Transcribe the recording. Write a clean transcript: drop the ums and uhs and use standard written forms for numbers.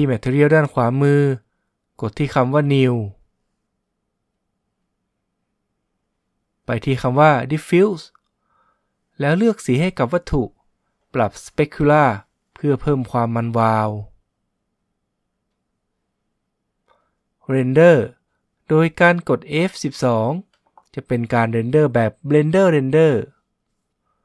ที่ Material ด้านขวามือกดที่คำว่า New ไปที่คำว่า Diffuse แล้วเลือกสีให้กับวัตถุปรับ Specular เพื่อเพิ่มความมันวาว Render โดยการกด F12 จะเป็นการ Render แบบ Blender Render